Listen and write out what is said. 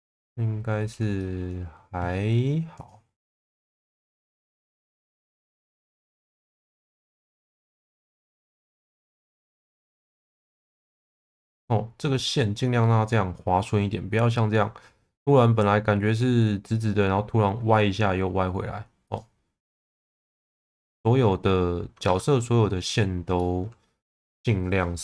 应该是还好。哦，这个线尽量让它这样滑顺一点，不要像这样，突然本来感觉是直直的，然后突然歪一下又歪回来。哦，所有的角色所有的线都尽量